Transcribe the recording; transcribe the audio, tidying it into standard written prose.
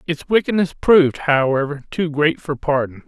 Its wickedness proved, however, too great for pardon.